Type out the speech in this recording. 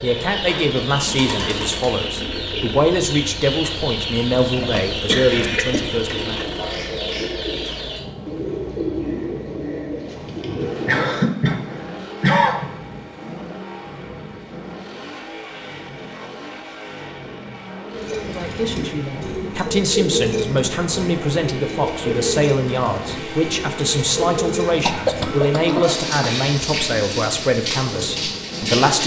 The account they give of last season is as follows. The whalers reached Devil's Point near Melville Bay as early as the 21st of May. Captain Simpson has most handsomely presented the Fox with a sail and yards, which, after some slight alterations, will enable us to add a main topsail to our spread of canvas. The last